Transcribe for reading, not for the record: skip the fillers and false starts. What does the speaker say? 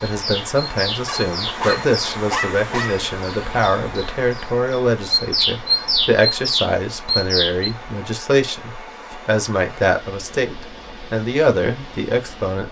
It has been sometimes assumed that this was the recognition of the power of the territorial legislature to exercise plenary legislation, as might that of a state, and the other the exponent